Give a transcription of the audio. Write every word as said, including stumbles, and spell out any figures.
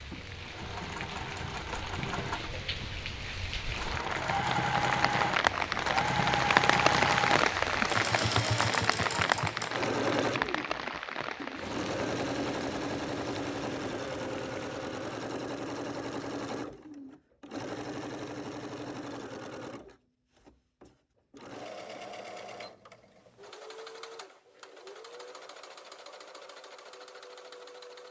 (no speech)